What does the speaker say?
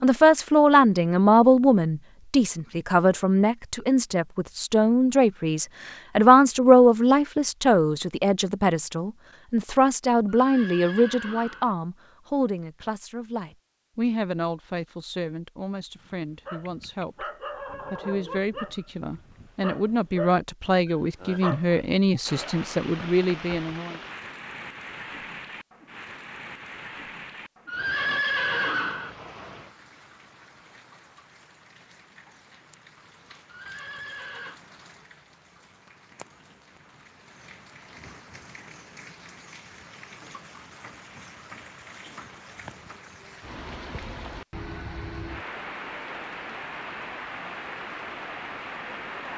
On the first floor landing, a marble woman, decently covered from neck to instep with stone draperies, advanced a row of lifeless toes to the edge of the pedestal, and thrust out blindly a rigid white arm holding a cluster of light. We have an old faithful servant, almost a friend, who wants help, but who is very particular, and it would not be right to plague her with giving her any assistance that would really be an annoyance.